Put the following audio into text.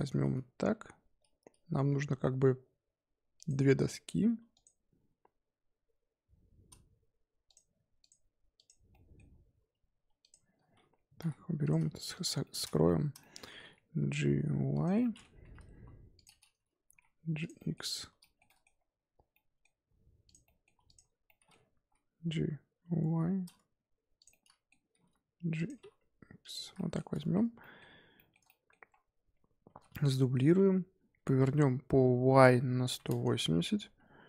Возьмем так. Нам нужно как бы 2 доски. Так, уберем это, скроем. GUI. GX. GUI. GX. Вот так возьмем. Сдублируем. Повернем по Y на 180.